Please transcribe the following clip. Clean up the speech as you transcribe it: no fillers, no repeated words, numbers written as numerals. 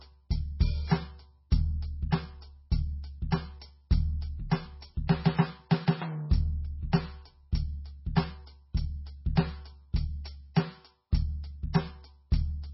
(no speech)